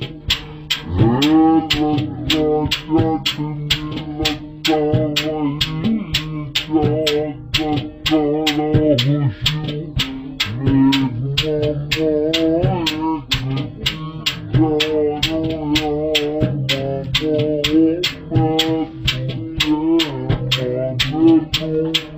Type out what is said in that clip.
(no speech)